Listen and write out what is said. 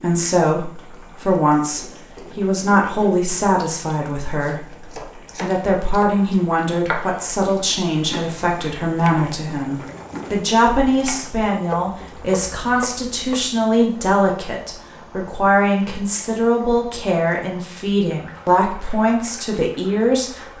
And so, for once, he was not wholly satisfied with her, and at their parting he wondered what subtle change had affected her manner to him. The Japanese spaniel is constitutionally delicate, requiring considerable care in feeding. Black points to the ears,